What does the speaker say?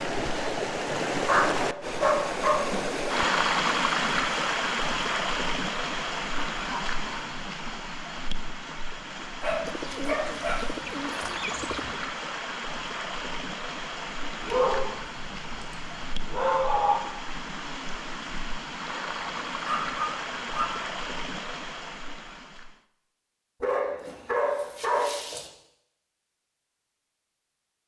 (no speech)